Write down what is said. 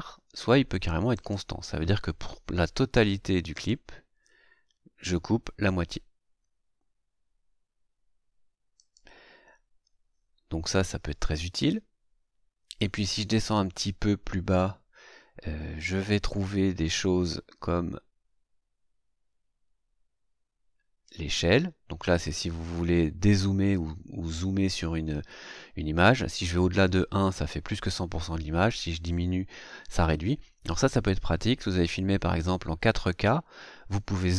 soit il peut carrément être constant. Ça veut dire que pour la totalité du clip, je coupe la moitié. Donc ça peut être très utile. Et puis si je descends un petit peu plus bas, je vais trouver des choses comme l'échelle. Donc là, c'est si vous voulez dézoomer ou zoomer sur une image. Si je vais au-delà de 1, ça fait plus que 100% de l'image. Si je diminue, ça réduit. Alors ça peut être pratique. Si vous avez filmé par exemple en 4K, vous pouvez